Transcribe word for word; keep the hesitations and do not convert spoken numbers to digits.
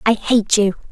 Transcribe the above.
I hate you.